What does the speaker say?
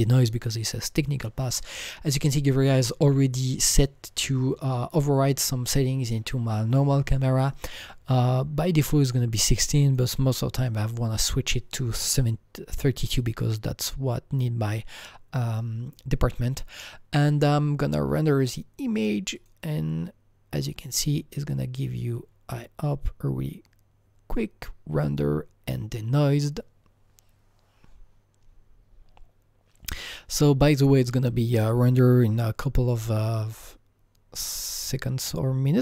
noise because it says technical pass. As you can see, Gaviria is already set to override some settings into my normal camera. By default it's going to be 16, but most of the time I want to switch it to 32 because that's what need my department. And I'm gonna render the image, and as you can see it's gonna give you a really quick render and denoised. So by the way, it's gonna be rendered in a couple of seconds or minutes.